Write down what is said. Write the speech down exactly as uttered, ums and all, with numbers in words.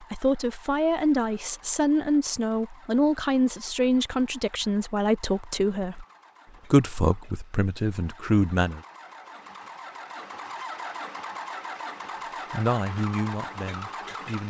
I thought of fire and ice, sun and snow, and all kinds of strange contradictions while I talked to her. Good folk with primitive and crude manners. And I, who knew not then, even